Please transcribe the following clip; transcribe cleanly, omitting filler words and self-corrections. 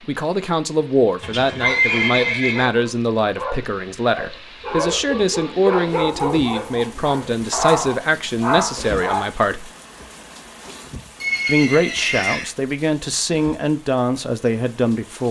We called a council of war for that night that we might view matters in the light of Pickering's letter. His assuredness in ordering me to leave made prompt and decisive action necessary on my part. In great shouts, they began to sing and dance as they had done before.